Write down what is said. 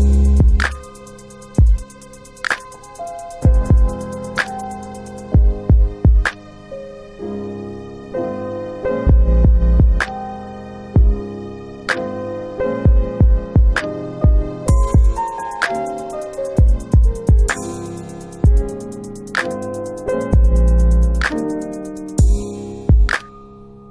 (no speech)